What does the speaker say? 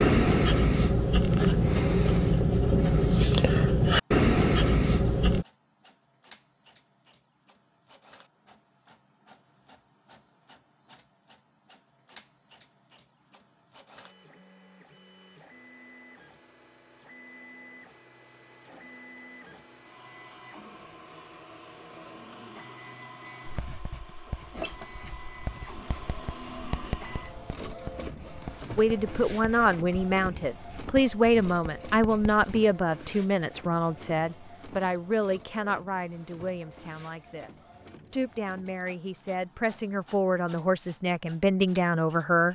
Waited to put one on when he mounted. "Please wait a moment. I will not be above 2 minutes," Ronald said. "But I really cannot ride into Williamstown like this." "Stoop down, Mary," he said, pressing her forward on the horse's neck and bending down over her.